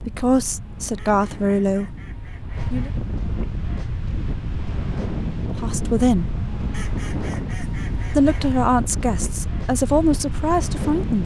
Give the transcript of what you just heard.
Because, said Garth very low, you passed within. Then looked at her aunt's guests, as if almost surprised to find them